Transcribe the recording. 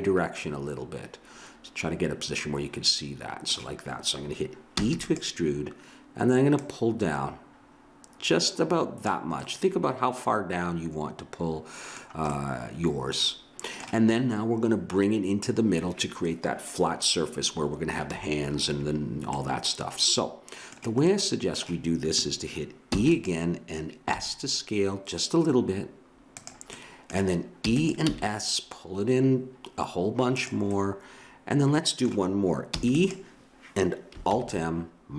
direction a little bit. So try to get a position where you can see that. So like that. So I'm going to hit E to extrude, and then I'm going to pull down just about that much. Think about how far down you want to pull yours. And then now we're going to bring it into the middle to create that flat surface where we're going to have the hands and then all that stuff. So the way I suggest we do this is to hit E again and S to scale just a little bit. And then E and S, pull it in a whole bunch more. And then let's do one more. E and Alt-M,